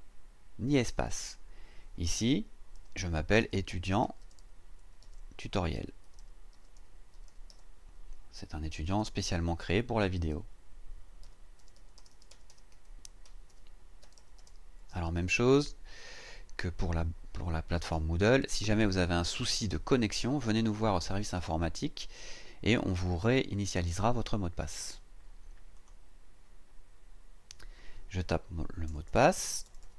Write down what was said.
ni espace. Ici, je m'appelle étudiant tutoriel. C'est un étudiant spécialement créé pour la vidéo. Alors même chose que pour la plateforme Moodle, si jamais vous avez un souci de connexion, venez nous voir au service informatique et on vous réinitialisera votre mot de passe. Je tape le mot de passe.